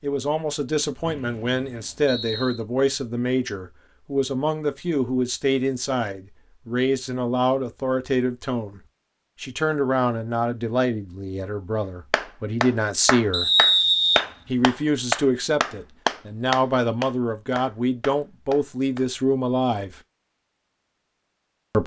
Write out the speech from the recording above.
It was almost a disappointment when, instead, they heard the voice of the major, who was among the few who had stayed inside, raised in a loud, authoritative tone. She turned around and nodded delightedly at her brother, but he did not see her. He refuses to accept it, and now, by the Mother of God, we don't both leave this room alive.